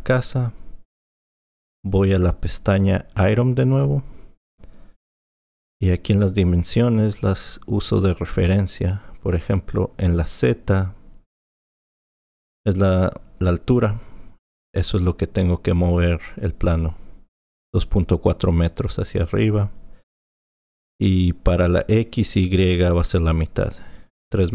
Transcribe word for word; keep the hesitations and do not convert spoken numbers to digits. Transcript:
casa. Voy a la pestaña Item de nuevo. Y aquí en las dimensiones las uso de referencia. Por ejemplo, en la Z es la, la altura. Eso es lo que tengo que mover el plano. dos punto cuatro metros hacia arriba. Y para la X, Y va a ser la mitad. tres